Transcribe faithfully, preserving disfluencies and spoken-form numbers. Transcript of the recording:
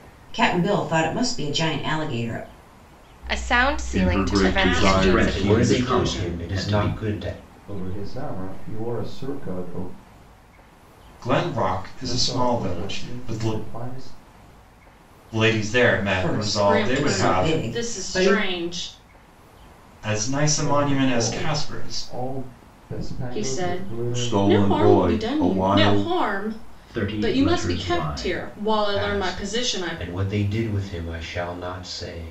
Captain Bill thought it must be a giant alligator. A sound ceiling to prevent the entrance of heat. It is not good to... You are a circle. Glen Rock is a small village, but the ladies there met and resolved they would have... This is strange. As nice a monument as Casper's. He said, no harm will be done you. No harm. But you must be kept here while I learn my position. And what they did with him I shall not say.